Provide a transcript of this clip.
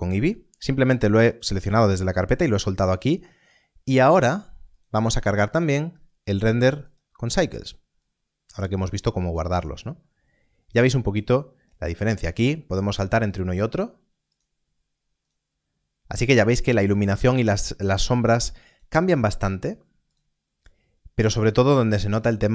con Eevee. Simplemente lo he seleccionado desde la carpeta y lo he soltado aquí. Y ahora vamos a cargar también el render con Cycles. Ahora que hemos visto cómo guardarlos, ¿no? Ya veis un poquito la diferencia. Aquí podemos saltar entre uno y otro. Así que ya veis que la iluminación y las sombras cambian bastante. Pero sobre todo donde se nota el tema